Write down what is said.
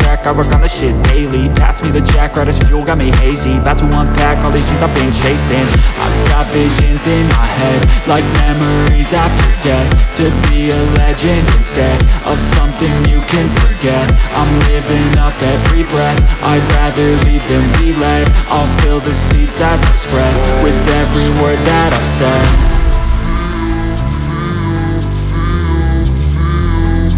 stack, I work on the shit daily. Pass me the jack, right as fuel, got me hazy. About to unpack all these dreams I've been chasing. I've got visions in my head, like memories after death. To be a legend instead of something you can forget. I'm living up every breath, I'd rather lead than be led. I'll fill the seats as I spread, with every word that I've said.